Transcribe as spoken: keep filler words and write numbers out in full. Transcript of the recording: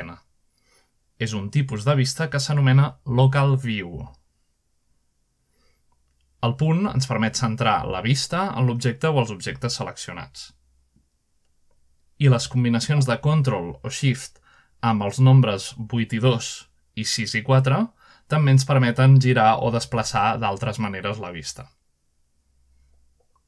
És un tipus de vista que s'anomena Local View. El punt ens permet centrar la vista en l'objecte o els objectes seleccionats. I les combinacions de Control o Shift amb els nombres vuit i dos i sis i quatre també ens permeten girar o desplaçar d'altres maneres la vista.